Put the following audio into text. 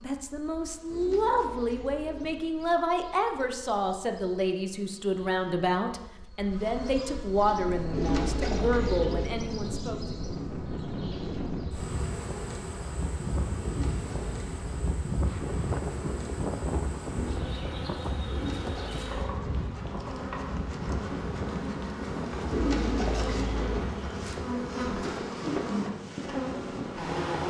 That's the most lovely way of making love I ever saw, said the ladies who stood round about. And then they took water in their mouths to gurgle when anyone spoke to them.